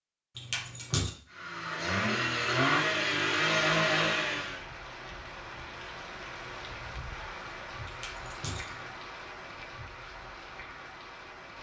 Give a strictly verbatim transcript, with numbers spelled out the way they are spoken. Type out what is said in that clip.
(no speech)